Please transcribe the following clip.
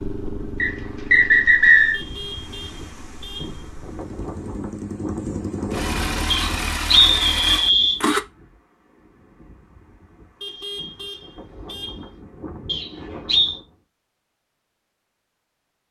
(no speech)